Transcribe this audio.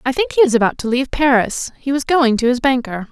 I think he is about to leave Paris. He was going to his banker.